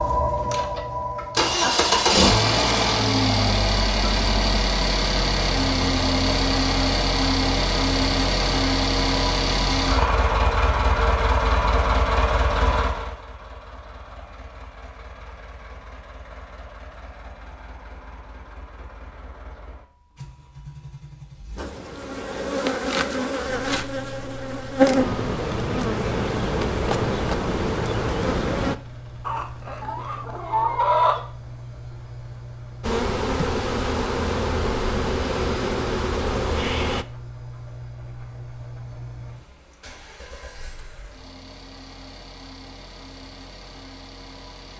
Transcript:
(no speech)